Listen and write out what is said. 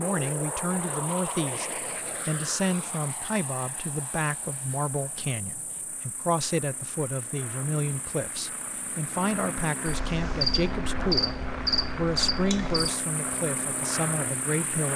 morning, we turn to the northeast and descend from Kaibab to the back of Marble Canyon and cross it at the foot of the Vermilion Cliffs and find our packers camped at Jacob's Pool, where a spring bursts from the cliff at the summit of a great hill